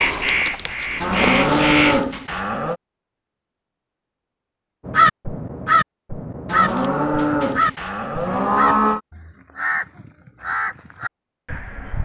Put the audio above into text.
(no speech)